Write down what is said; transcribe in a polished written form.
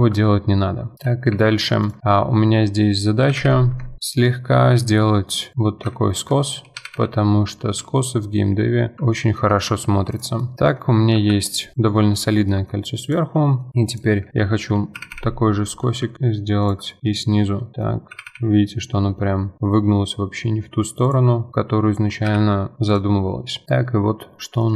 делать не надо. Так, и дальше у меня здесь задача слегка сделать вот такой скос, потому что скосы в геймдеве очень хорошо смотрятся. Так, у меня есть довольно солидное кольцо сверху, и теперь я хочу такой же скосик сделать и снизу. Так, видите, что оно прям выгнулось вообще не в ту сторону, в которую изначально задумывалось. Так, и вот что